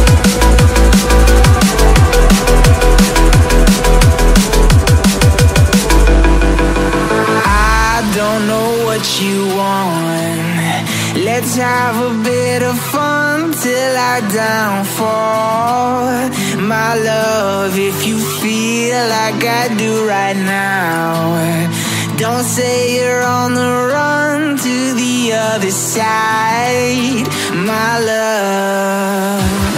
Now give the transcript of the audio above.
You want. Let's have a bit of fun till I downfall. My love, if you feel like I do right now, don't say you're on the run to the other side, my love.